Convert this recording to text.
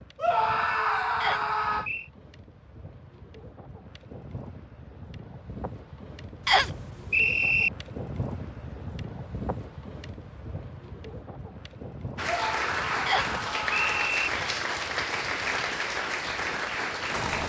(no speech)